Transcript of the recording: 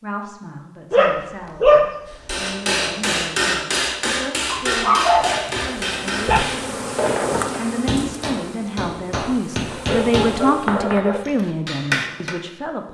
Ralph smiled, but said sourly. And the men stayed and held their peace, for they were talking together freely again, which fell upon